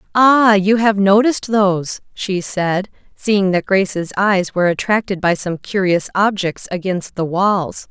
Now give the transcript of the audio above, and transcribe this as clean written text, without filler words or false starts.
"Ah, you have noticed those," she said, seeing that Grace's eyes were attracted by some curious objects against the walls.